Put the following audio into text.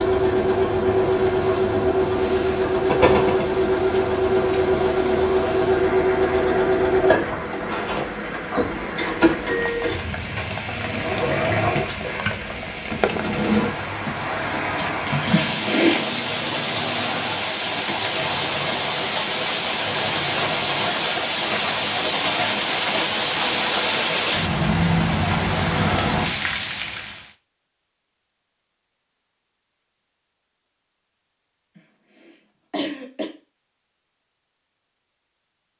(no speech)